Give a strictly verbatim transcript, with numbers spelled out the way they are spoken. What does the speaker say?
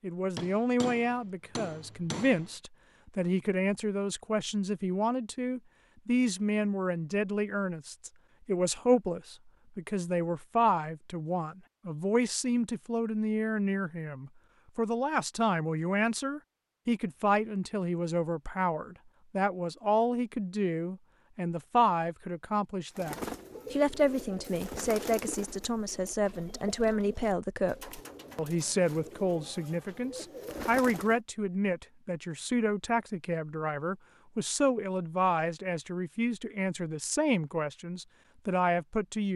It was the only way out because, convinced that he could answer those questions if he wanted to, these men were in deadly earnest. It was hopeless because they were five to one. A voice seemed to float in the air near him. "For the last time, will you answer?" He could fight until he was overpowered. That was all he could do, and the five could accomplish that. "She left everything to me, save legacies to Thomas, her servant, and to Emily Pale, the cook," he said with cold significance. "I regret to admit that your pseudo-taxicab driver was so ill-advised as to refuse to answer the same questions that I have put to you.